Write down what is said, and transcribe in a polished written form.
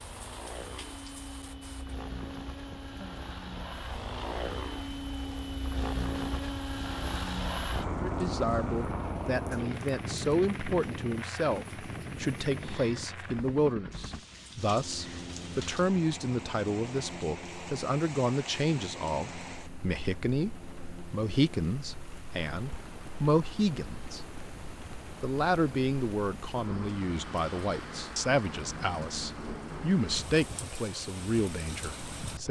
Desirable that an event so important to himself should take place in the wilderness. Thus, the term used in the title of this book has undergone the changes of Mexicany, Mohicans, and Mohegans, the latter being the word commonly used by the whites. Savages, Alice. You mistake the place of real danger.